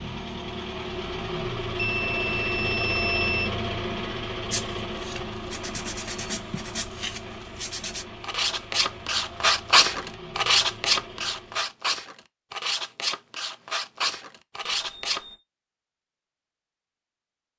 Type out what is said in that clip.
(no speech)